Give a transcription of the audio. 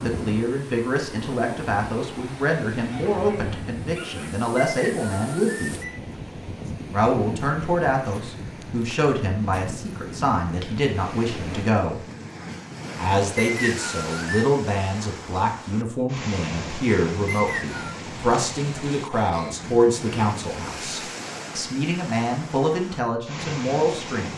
The clear and vigorous intellect of Athos would render him more open to conviction than a less able man would be. Raoul turned toward Athos, who showed him by a secret sign that he did not wish him to go. As they did so, little bands of black uniformed men appeared remotely, thrusting through the crowds towards the council house. Meeting a man full of intelligence and moral strength,